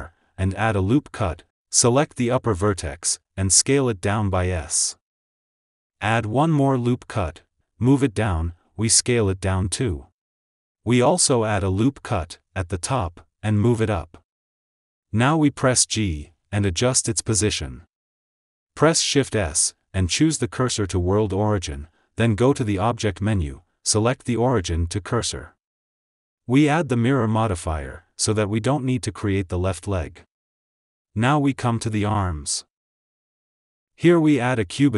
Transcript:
and add a loop cut. Select the upper vertex, and scale it down by S. Add one more loop cut, move it down, we scale it down too. We also add a loop cut at the top, and move it up. Now we press G, and adjust its position. Press Shift S, and choose the cursor to world origin, then go to the object menu, select the origin to cursor. We add the mirror modifier, so that we don't need to create the left leg. Now we come to the arms. Here we add a cube